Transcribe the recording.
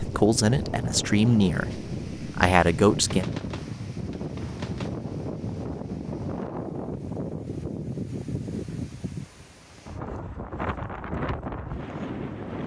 pickles in it, and a stream near. I had a goat skin.